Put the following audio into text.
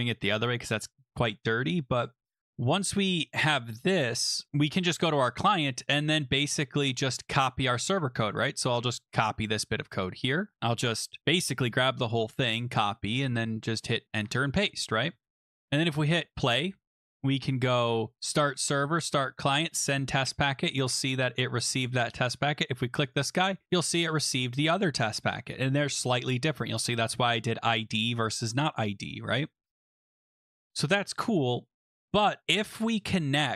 it the other way because that's quite dirty. But once we have this, we can just go to our client and then basically just copy our server code, right? So I'll just copy this bit of code here. I'll just basically grab the whole thing, copy, and then just hit enter and paste, right? And then if we hit play, we can go start server, start client, send test packet. You'll see that it received that test packet. If we click this guy, you'll see it received the other test packet, and they're slightly different. You'll see that's why I did ID versus not ID, right? So that's cool. But if we connect